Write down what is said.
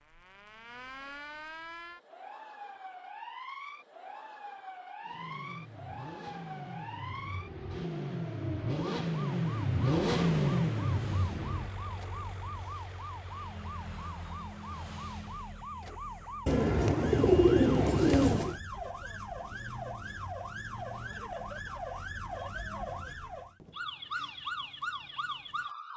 (no speech)